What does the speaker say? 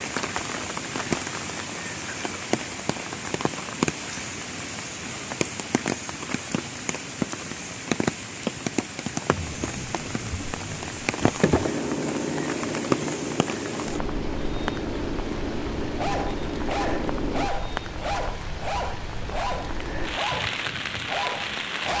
(no speech)